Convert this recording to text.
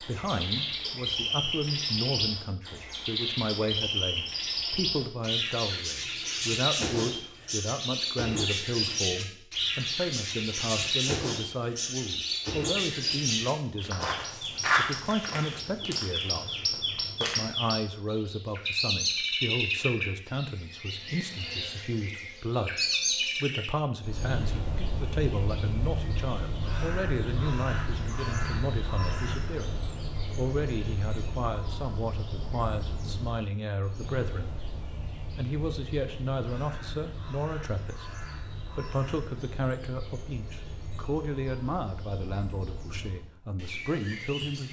Behind was the upland northern country through which my way had lain, peopled by a dull red, without wood, without much grandeur of hill form, and famous in the past for little besides wool, although it had been long desired. It was quite unexpectedly at last that my eyes rose above the summit. The old soldier's countenance was instantly suffused with blood. With the palms of his hands he beat the table like a naughty child. Already the new life was beginning to modify his appearance. Already he had acquired somewhat of the quiet and smiling air of the brethren, and he was as yet neither an officer nor a Trappist, but partook of the character of each. Cordially admired by the landlord of Boucher, and the spring filled him with